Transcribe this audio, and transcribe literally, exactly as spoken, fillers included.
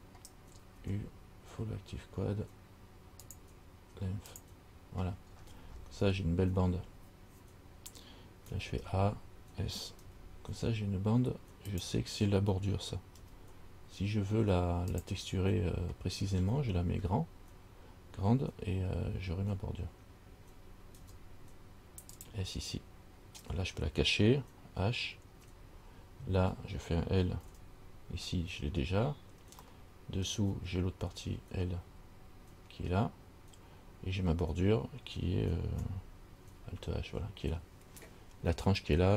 U full active code length. Voilà, ça j'ai une belle bande. Là je fais A, S, comme ça j'ai une bande, je sais que c'est la bordure ça. Si je veux la, la texturer euh, précisément, je la mets grand, grande et euh, j'aurai ma bordure. S ici, là je peux la cacher, H, là je fais un L, ici je l'ai déjà, dessous j'ai l'autre partie L qui est là, et j'ai ma bordure qui est euh, Alt H, voilà, qui est là. La tranche qui est là,